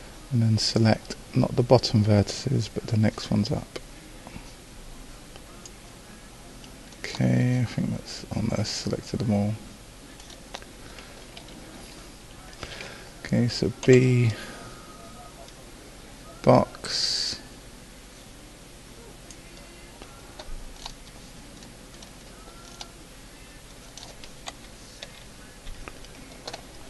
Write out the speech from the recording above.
and then select not the bottom vertices but the next ones up. Okay, I think that's almost selected them all. Okay, so B, box,